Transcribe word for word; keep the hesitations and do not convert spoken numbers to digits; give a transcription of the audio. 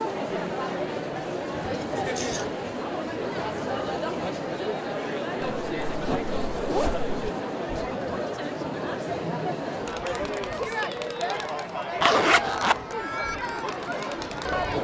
(no speech)